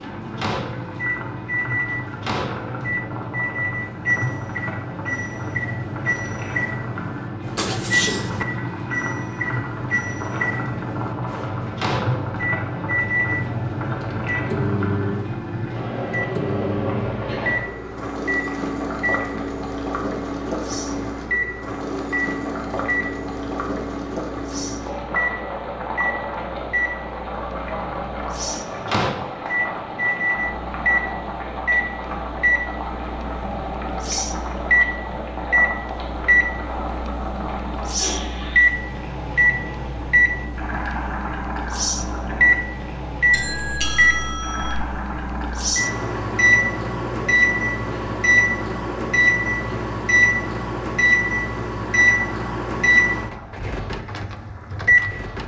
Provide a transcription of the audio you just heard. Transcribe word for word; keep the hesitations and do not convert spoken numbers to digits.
(no speech)